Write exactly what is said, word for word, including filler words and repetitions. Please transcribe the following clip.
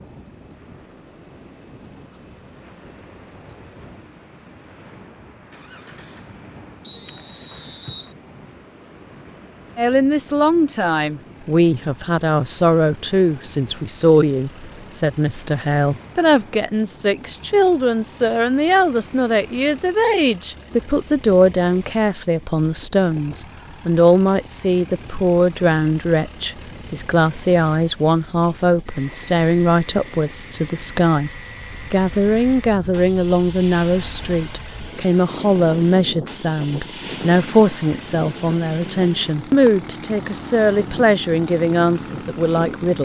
In this long time. We have had our sorrow too since we saw you, said Mister Hale. But I've gotten six children, sir, and the eldest not eight years of age. They put the door down carefully upon the stones, and all might see the poor drowned wretch, his glassy eyes one half open, staring right upwards to the sky. Gathering, gathering along the narrow street came a hollow, measured sound, now forcing itself on their attention. Moved to take a surly pleasure in giving answers that were like riddles.